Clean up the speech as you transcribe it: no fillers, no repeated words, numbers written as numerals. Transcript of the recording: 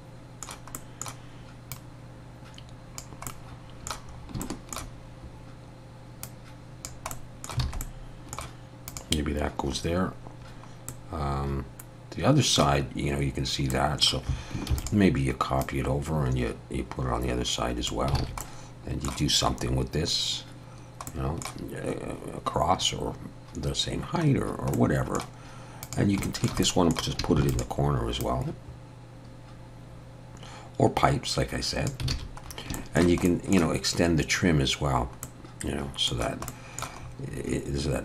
Maybe that goes there. The other side, you know, you can see that, so maybe you copy it over and you put it on the other side as well, and you do something with this, you know, across or the same height or whatever. And you can take this one and just put it in the corner as well, or pipes, like I said. And you can, you know, extend the trim as well, you know, so that there's that